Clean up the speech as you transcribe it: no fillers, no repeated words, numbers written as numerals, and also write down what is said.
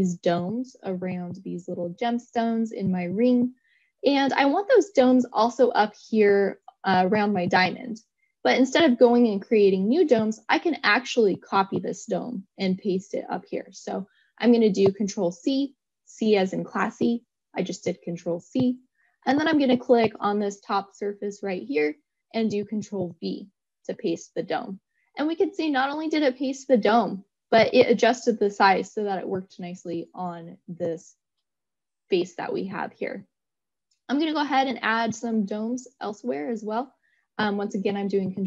domes around these little gemstones in my ring. And I want those domes also up here around my diamond. But instead of going and creating new domes, I can actually copy this dome and paste it up here. So I'm going to do Control-C, C as in classy. I just did Control-C. And then I'm going to click on this top surface right here and do Control-V to paste the dome. And we can see not only did it paste the dome, but it adjusted the size so that it worked nicely on this face that we have here. I'm going to go ahead and add some domes elsewhere as well. Once again, I'm doing